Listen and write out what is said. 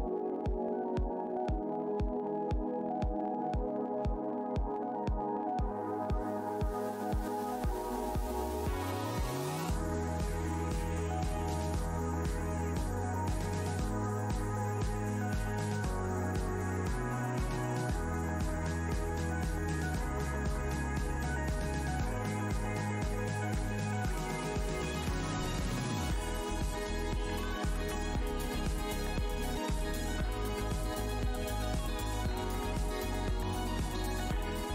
(no speech)